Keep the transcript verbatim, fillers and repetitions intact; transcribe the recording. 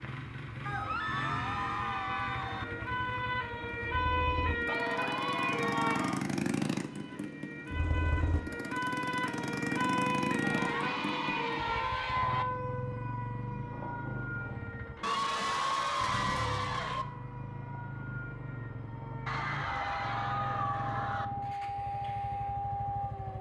(no speech)